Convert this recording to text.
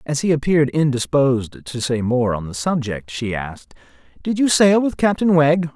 As he appeared indisposed to say more on the subject, she asked, "Did you sail with Captain Wegg